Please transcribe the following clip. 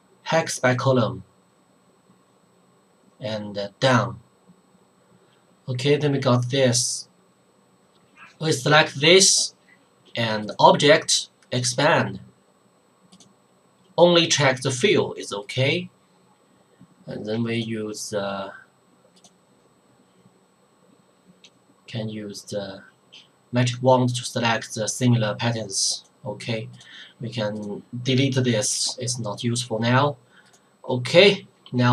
hex by column and down. Okay, then we got this. We select this and object expand. Only check the fill is okay. And then we use can use the magic wand to select the similar patterns. Okay, we can delete this, it's not useful now. Okay, now